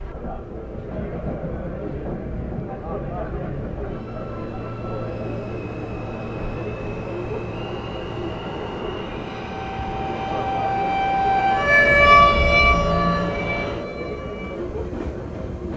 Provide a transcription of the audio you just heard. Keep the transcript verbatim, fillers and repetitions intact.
(no speech)